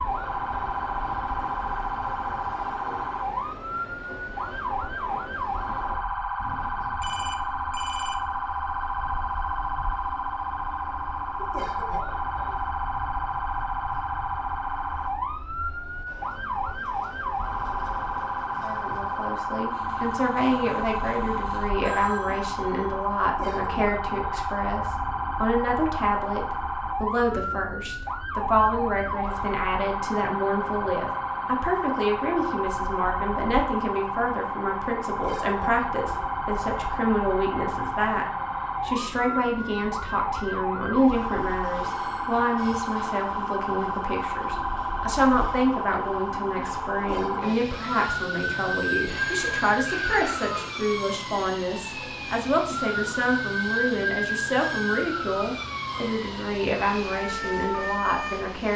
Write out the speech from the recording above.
Closely and surveying it with a greater degree of admiration and delight than I cared to express. On another tablet, below the first, the following record has been added to that mournful list. I perfectly agree with you, Mrs. Markham, that nothing can be further from our principles and practice than such criminal weakness as that. She straightway began to talk to him on indifferent matters, while I amused myself with looking at the pictures. I shall not think about going till next spring, and then perhaps I may trouble you. You should try to suppress such foolish fondness, as well to save your son from ruin as yourself from ridicule. Greater degree of admiration and delight than I cared